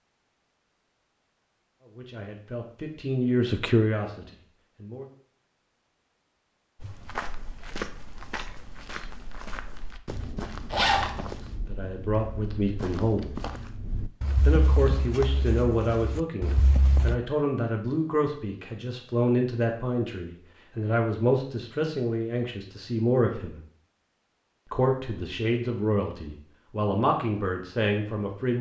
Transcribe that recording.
of which I had felt 15 years of curiosity, and more. That I had brought with me from home. Then of course he wished to know what I was looking at, and I told him that a blue grosbeak had just flown into that pine tree, and that I was most distressingly anxious to see more of him. Court to the shades of royalty, while a mockingbird sang from a fringe